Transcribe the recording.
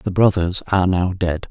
The brothers are now dead.